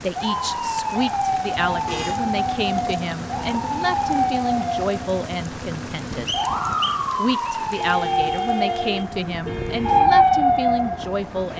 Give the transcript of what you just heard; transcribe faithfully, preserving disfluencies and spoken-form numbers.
They each squeaked the alligator when they came to him and left him feeling joyful and contented. Squeaked the alligator when they came to him and left him feeling joyful